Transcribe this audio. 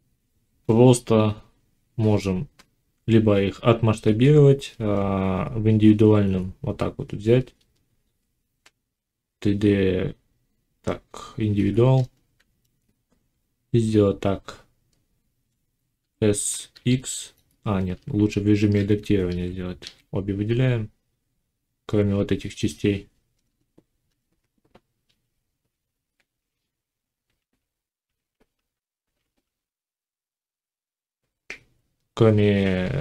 просто можем либо их отмасштабировать в индивидуальном, вот так вот взять, 3D, так, индивидуал, и сделать так, SX, нет, лучше в режиме редактирования сделать, обе выделяем, кроме вот этих частей. Кроме